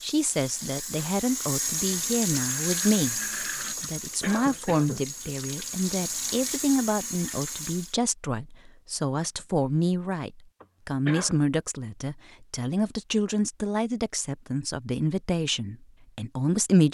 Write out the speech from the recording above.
She says that they had an oath to be here now with me, that it's my formative period, and that everything about me ought to be just right, so as to form me right. Come Miss Murdoch's letter telling of the children's delighted acceptance of the invitation, and almost immediately